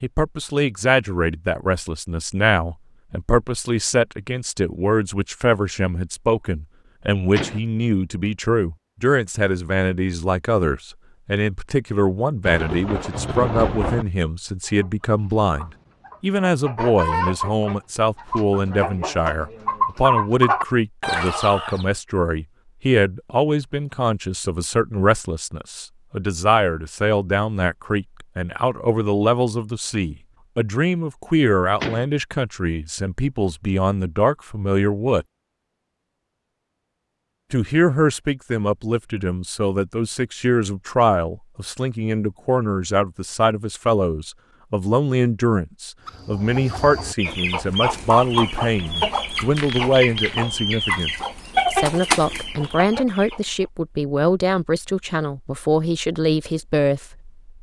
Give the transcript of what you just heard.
He purposely exaggerated that restlessness now, and purposely set against it words which Feversham had spoken, and which he knew to be true. Durrance had his vanities like others, and in particular one vanity which had sprung up within him since he had become blind. Even as a boy in his home at Southpool in Devonshire, upon a wooded creek of the Salcombe estuary, he had always been conscious of a certain restlessness, a desire to sail down that creek and out over the levels of the sea, a dream of queer, outlandish countries and peoples beyond the dark, familiar wood. To hear her speak them uplifted him so that those 6 years of trial, of slinking into corners out of the sight of his fellows, of lonely endurance, of many heart-seekings and much bodily pain, dwindled away into insignificance. 7 o'clock, and Brandon hoped the ship would be well down Bristol Channel before he should leave his berth.